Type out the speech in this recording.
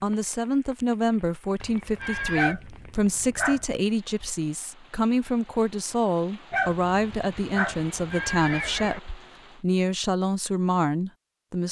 On the 7th of November 1453, from 60 to 80 gypsies, coming from Court de Sol, arrived at the entrance of the town of Cheppes, near Chalon-sur-Marne.